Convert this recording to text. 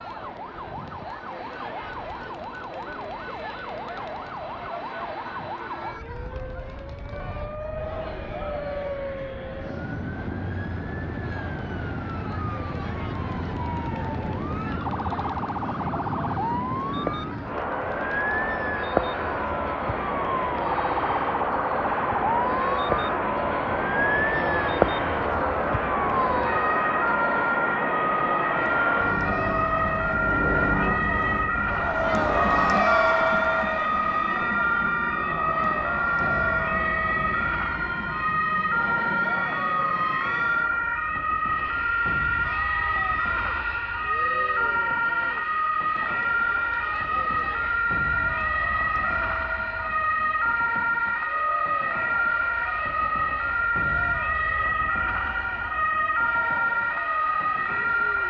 (no speech)